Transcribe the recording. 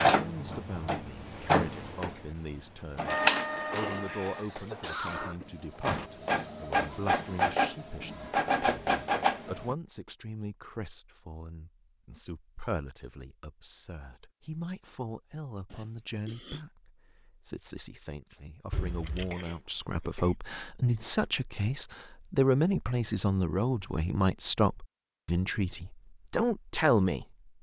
Mr. Bounderby carried it off in these terms, holding the door open for the company to depart. There was a blustering sheepishness, at once extremely crestfallen and superlatively absurd. He might fall ill upon the journey back, said Sissy faintly, offering a worn-out scrap of hope, and in such a case there are many places on the road where he might stop. Entreaty. "Don't tell me,"